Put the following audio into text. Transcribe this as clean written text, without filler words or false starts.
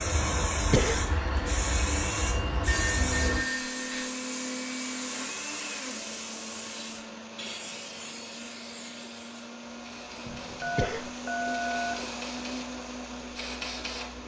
(no speech)